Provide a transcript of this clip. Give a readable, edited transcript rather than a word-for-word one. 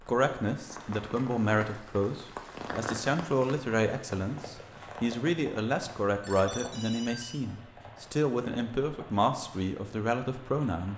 correctness that Rimbaud merited prose, as the central literary excellence, he is really a less correct writer than he may seem, still with an imperfect mastery of the relative pronoun.